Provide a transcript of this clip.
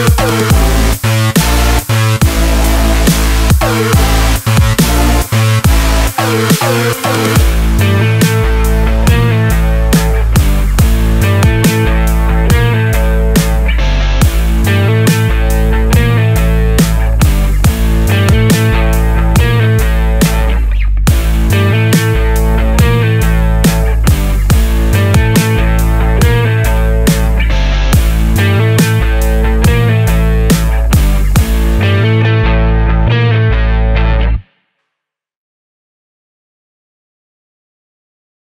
(no speech)